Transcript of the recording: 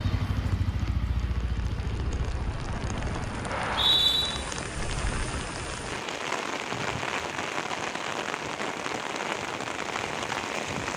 (no speech)